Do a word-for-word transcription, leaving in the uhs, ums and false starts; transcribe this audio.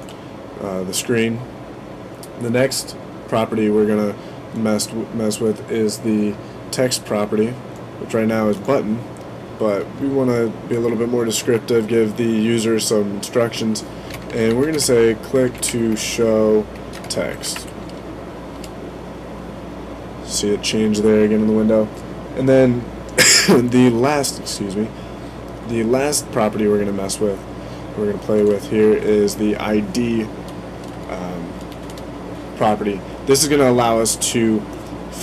uh, the screen. The next property we're going to mess, mess with is the text property, which right now is button, but we want to be a little bit more descriptive, give the user some instructions, and we're going to say click to show text. See it change there again in the window. And then the last, excuse me, the last property we're going to mess with, we're going to play with here is the I D um, property. This is going to allow us to